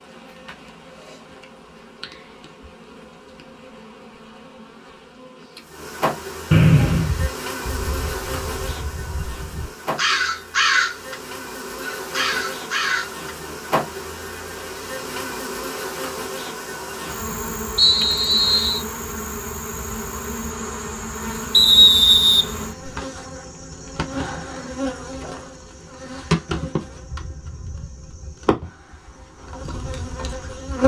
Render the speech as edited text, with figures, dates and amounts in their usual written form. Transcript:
(no speech)